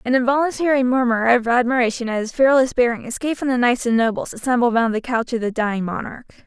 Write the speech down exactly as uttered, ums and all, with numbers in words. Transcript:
An involuntary murmur of admiration at his fearless bearing escaped from the knights and nobles assembled round the couch of the dying monarch.